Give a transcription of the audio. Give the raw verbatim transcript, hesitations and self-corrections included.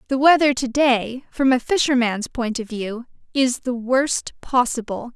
The weather today, from a fisherman's point of view, is the worst possible.